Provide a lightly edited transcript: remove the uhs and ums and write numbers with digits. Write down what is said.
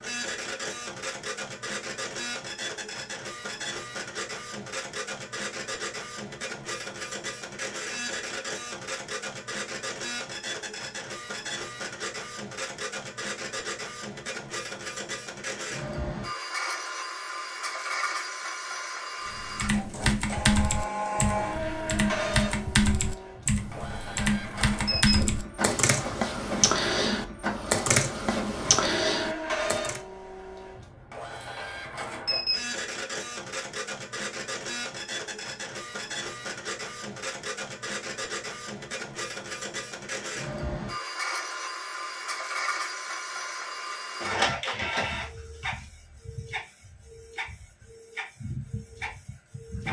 (no speech)